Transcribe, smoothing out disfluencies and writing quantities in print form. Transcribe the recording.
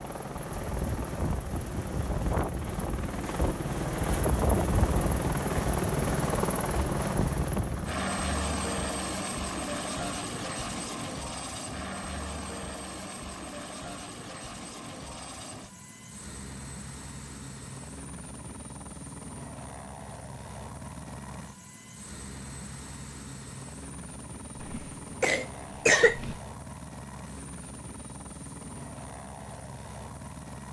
(no speech)